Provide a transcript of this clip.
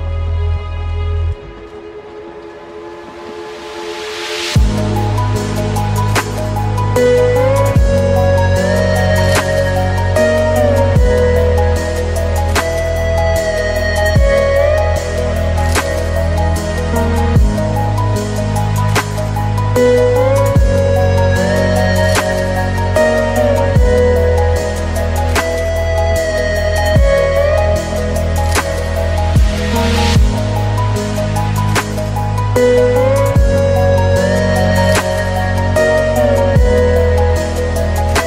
(no speech)